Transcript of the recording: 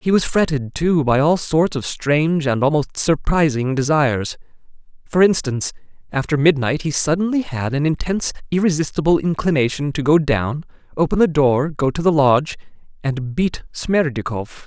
He was fretted, too, by all sorts of strange and almost surprising desires. For instance, after midnight he suddenly had an intense, irresistible inclination to go down, open the door, go to the lodge, and beat Smerdyakov.